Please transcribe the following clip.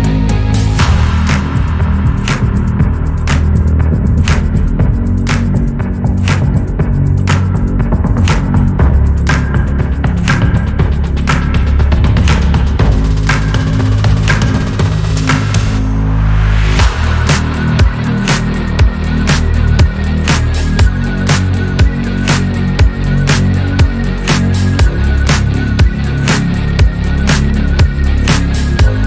(no speech)